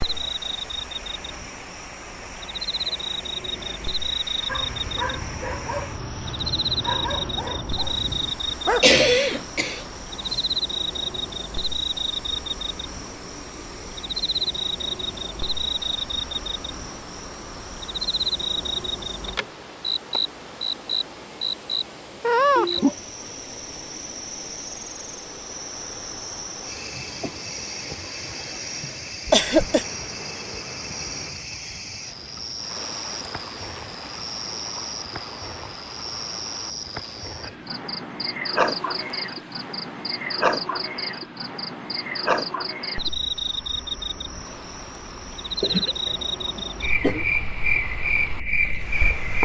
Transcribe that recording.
(no speech)